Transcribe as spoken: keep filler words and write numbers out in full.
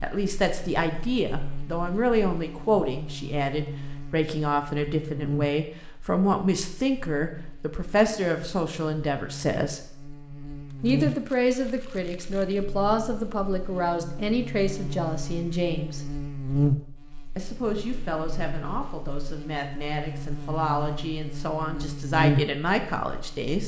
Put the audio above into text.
At least that's the idea, though I'm really only quoting," she added, breaking off in a diffident way, "from what Miss Thinker, the professor of social endeavour, says." Neither the praise of the critics nor the applause of the public aroused any trace of jealousy in James. "I suppose you fellows have an awful dose of mathematics and philology and so on, just as I did in my college days."